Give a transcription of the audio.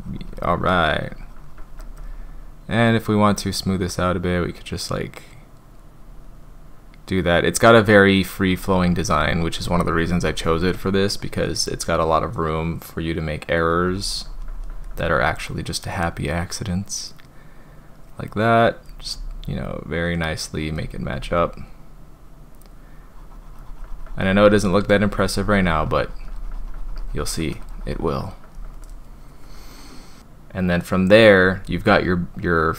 All right. And if we want to smooth this out a bit, we could just like do that. It's got a very free-flowing design, which is one of the reasons I chose it for this, because it's got a lot of room for you to make errors that are actually just happy accidents. Like that. Just, you know, very nicely make it match up. And I know it doesn't look that impressive right now, but you'll see it will. And then from there, you've got your